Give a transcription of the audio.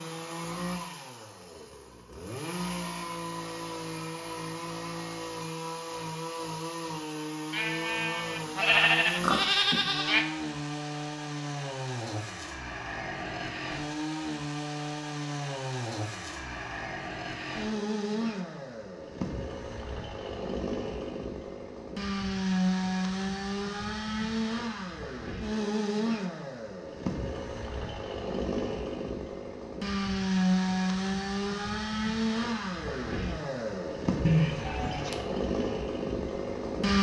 (no speech)